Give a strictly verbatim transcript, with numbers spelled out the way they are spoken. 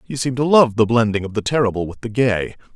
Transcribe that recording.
He seemed to love the blending of the terrible with the gay,